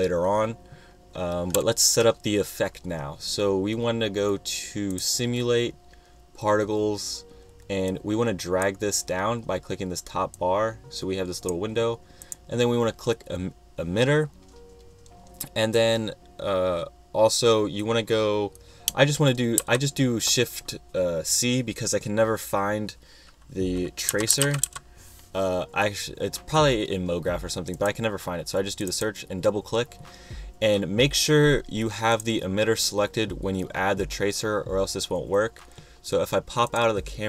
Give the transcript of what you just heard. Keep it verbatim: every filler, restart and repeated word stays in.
later on. Um, but let's set up the effect now. So we want to go to simulate particles, and we want to drag this down by clicking this top bar. So we have this little window, and then we want to click em emitter, and then uh, also you want to go, I just want to do, I just do shift uh, C because I can never find the tracer. Uh, I it's probably in MoGraph or something, but I can never find it. So I just do the search and double click, and make sure you have the emitter selected when you add the tracer, or else this won't work. So if I pop out of the camera